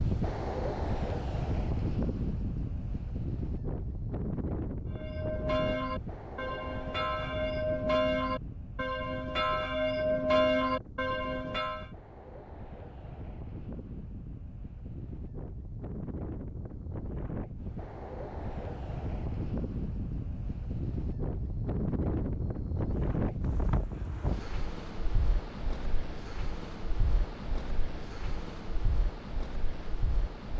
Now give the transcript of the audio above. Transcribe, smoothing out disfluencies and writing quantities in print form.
(no speech)